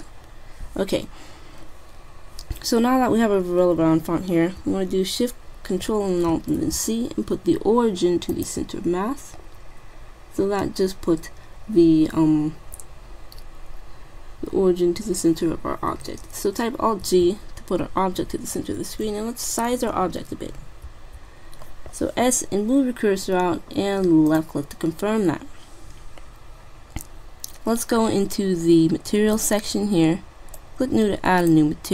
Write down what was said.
Okay, so now that we have a Varela Brown font here, I'm going to do Shift, Control, and Alt, and then C, and put the origin to the center of mass. So that just put the origin to the center of our object. So type Alt-G to put our object to the center of the screen, and let's size our object a bit. So S, and move your cursor out, and left click to confirm that. Let's go into the material section here, click new to add a new material.